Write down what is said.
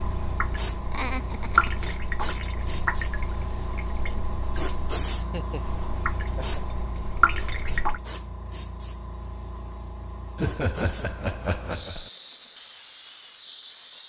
(no speech)